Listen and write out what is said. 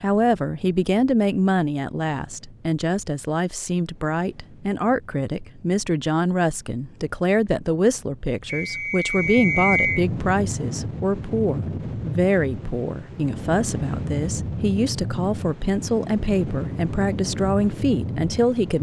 However, he began to make money at last, and just as life seemed bright, an art critic, Mr. John Ruskin, declared that the Whistler pictures, which were being bought at big prices, were poor, very poor. Making a fuss about this, he used to call for pencil and paper and practice drawing feet until he could